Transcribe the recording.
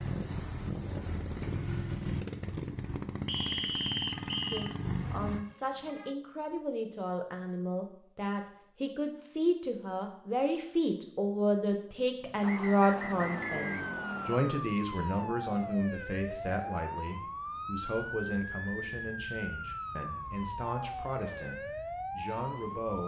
Such an incredibly tall animal that he could see to her very feet over the thick and broad thorn fence. Joined to these were numbers on whom the faith sat lightly, whose hope was in commotion and change. In staunch Protestant Jean Ribault